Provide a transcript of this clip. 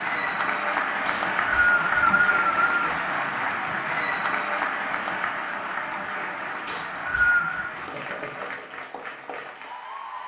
(no speech)